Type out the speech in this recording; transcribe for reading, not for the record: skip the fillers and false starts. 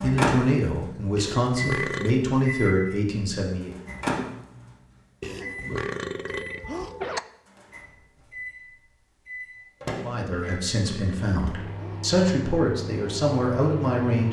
In a tornado in Wisconsin, May 23, 1878. Either have since been found. Such reports they are somewhere out of my range